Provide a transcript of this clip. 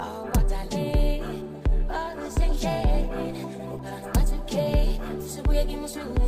(no speech)